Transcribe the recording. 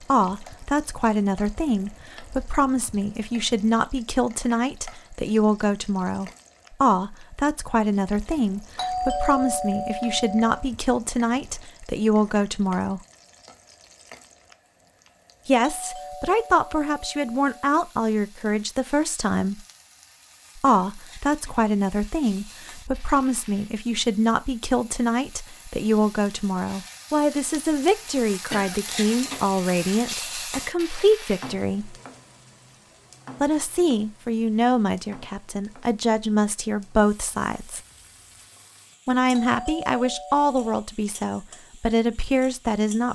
Ah, that's quite another thing. But promise me, if you should not be killed tonight, that you will go tomorrow. Ah, that's quite another thing. But promise me, if you should not be killed tonight, that you will go tomorrow. Yes, but I thought perhaps you had worn out all your courage the first time. Ah, that's quite another thing. But promise me, if you should not be killed tonight, that you will go tomorrow. Why, this is a victory, cried the king, all radiant. A complete victory. Let us see, for you know, my dear captain, a judge must hear both sides. When I am happy, I wish all the world to be so, but it appears that is not